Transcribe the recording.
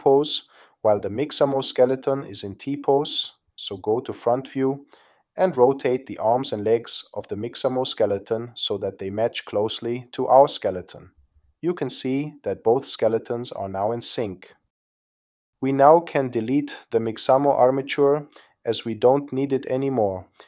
pose, while the Mixamo skeleton is in T-pose. So go to front view and rotate the arms and legs of the Mixamo skeleton so that they match closely to our skeleton. You can see that both skeletons are now in sync. We now can delete the Mixamo armature as we don't need it anymore.